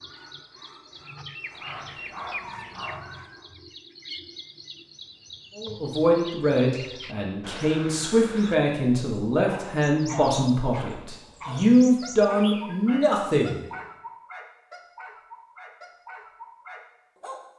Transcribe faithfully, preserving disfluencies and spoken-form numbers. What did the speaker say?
Avoided the red and came swiftly back into the left-hand bottom pocket. You've done nothing!